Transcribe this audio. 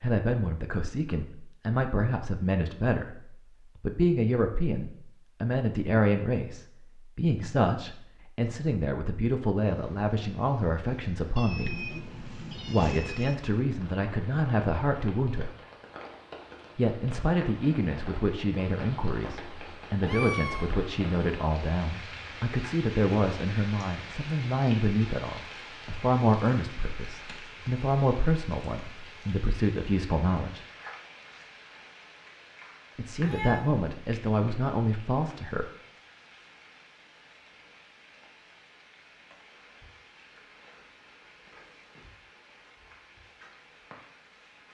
Had I been one of the Kosekin, I might perhaps have managed better. But being a European, a man of the Aryan race, being such, and sitting there with the beautiful Layla lavishing all her affections upon me, why, it stands to reason that I could not have the heart to wound her. Yet, in spite of the eagerness with which she made her inquiries, and the diligence with which she noted all down, I could see that there was in her mind something lying beneath it all, a far more earnest purpose, and a far more personal one, in the pursuit of useful knowledge. It seemed at that moment as though I was not only false to her,